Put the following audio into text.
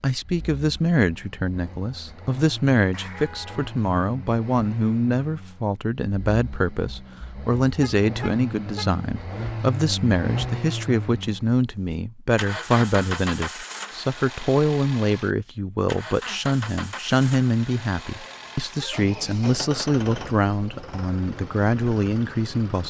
"I speak of this marriage," returned Nicholas; "of this marriage, fixed for to morrow by one who never faltered in a bad purpose, or lent his aid to any good design; of this marriage, the history of which is known to me better, far better than it is. Suffer toil and labour if you will, but shun him and be happy." He paced the streets and listlessly looked round on the gradually increasing bustle.